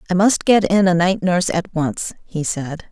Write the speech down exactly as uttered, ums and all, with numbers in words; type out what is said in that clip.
"I must get in a night nurse at once," he said.